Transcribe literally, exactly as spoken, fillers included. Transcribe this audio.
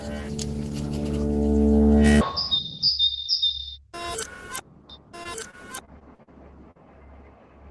(no speech)